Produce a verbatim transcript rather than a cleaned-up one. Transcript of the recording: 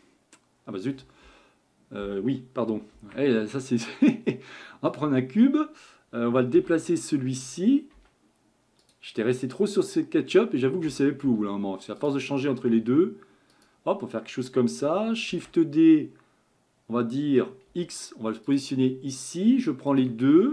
Ah bah zut. Euh, oui, pardon. Et ça c'est. On va prendre un cube. Euh, on va le déplacer celui-ci. J'étais resté trop sur ce SketchUp et j'avoue que je ne savais plus où là, un moment. C'est à force de changer entre les deux. Hop, on va faire quelque chose comme ça. Shift D, on va dire X, on va le positionner ici. Je prends les deux.